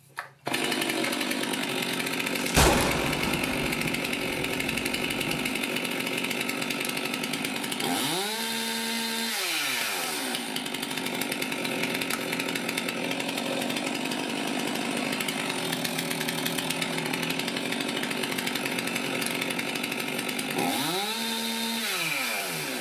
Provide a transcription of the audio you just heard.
(no speech)